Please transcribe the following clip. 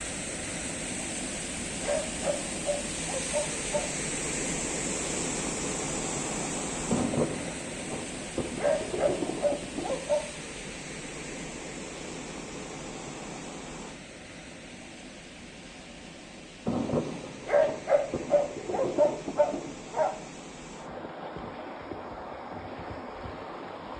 (no speech)